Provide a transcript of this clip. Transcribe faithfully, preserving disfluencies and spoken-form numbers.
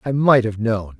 I might have known.